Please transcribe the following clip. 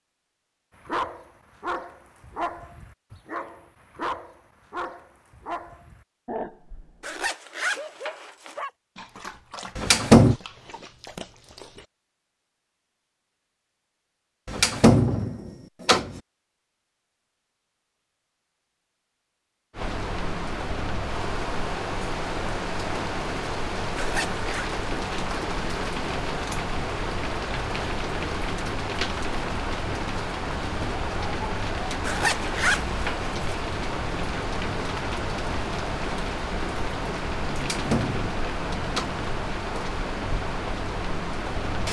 (no speech)